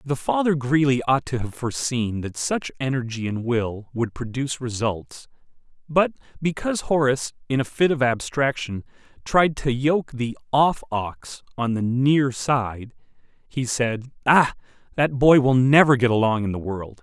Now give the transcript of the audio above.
The Father Greeley ought to have foreseen that such energy and will would produce results. But because Horace, in a fit of abstraction, tried to yoke the off ox on the near side, he said, "Ah, that boy will never get along in the world.